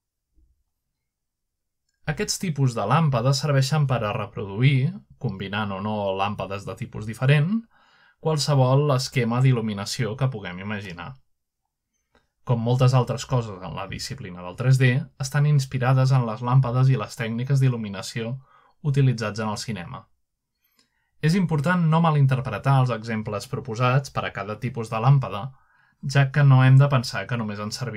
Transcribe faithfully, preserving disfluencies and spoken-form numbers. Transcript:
Aquests tipus de làmpades serveixen per a reproduir, combinant o no làmpades de tipus diferent, qualsevol esquema d'il·luminació que puguem imaginar. Com moltes altres coses en la disciplina del tres D, estan inspirades en les làmpades i les tècniques d'il·luminació utilitzats en el cinema. És important no malinterpretar els exemples proposats per a cada tipus de làmpada, ja que no hem de pensar que només ens serviran